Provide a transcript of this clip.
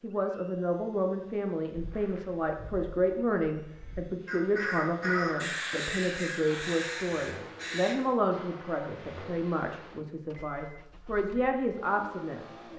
He was of a noble Roman family and famous alike for his great learning and peculiar charm of manner that penetrated to his story. Let him alone for the present, but pray much, was his advice, for as yet he is obstinate,